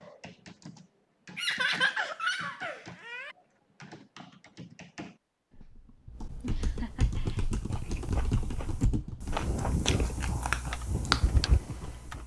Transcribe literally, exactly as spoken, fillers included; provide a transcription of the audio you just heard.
(no speech)